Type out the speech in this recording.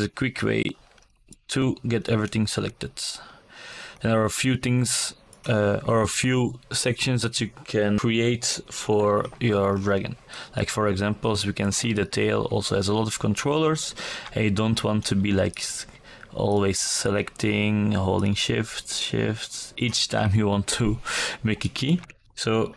a quick way to get everything selected. There are a few things or a few sections that you can create for your dragon. Like for example, as we can see, the tail also has a lot of controllers, and you don't want to be like always selecting, holding shift each time you want to make a key. So